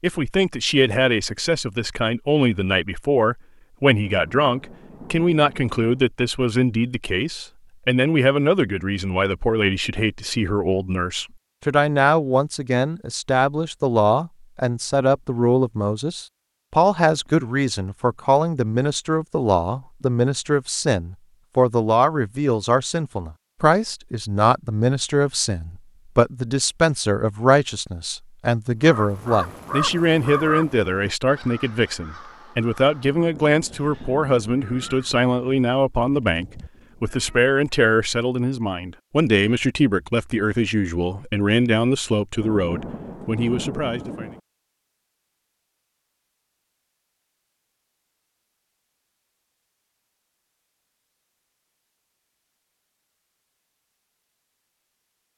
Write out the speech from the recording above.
If we think that she had had a success of this kind only the night before, when he got drunk, can we not conclude that this was indeed the case? And then we have another good reason why the poor lady should hate to see her old nurse. Should I now once again establish the law and set up the rule of Moses? Paul has good reason for calling the minister of the law the minister of sin, for the law reveals our sinfulness. Christ is not the minister of sin, but the dispenser of righteousness and the giver of life. Then she ran hither and thither, a stark naked vixen, and without giving a glance to her poor husband, who stood silently now upon the bank, with despair and terror settled in his mind. One day Mr. Tebrick left the earth as usual, and ran down the slope to the road, when he was surprised to find